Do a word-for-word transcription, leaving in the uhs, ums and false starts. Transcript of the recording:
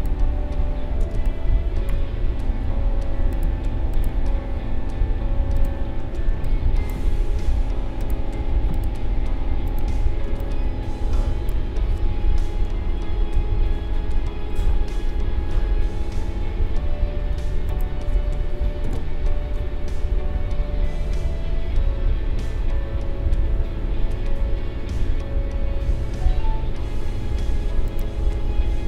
(no speech)